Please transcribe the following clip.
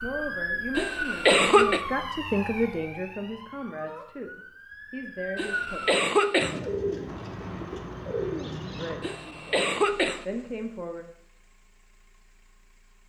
Moreover, you must remember he's got to think of the danger from his comrades, too. He's there at his post. Right. Then came forward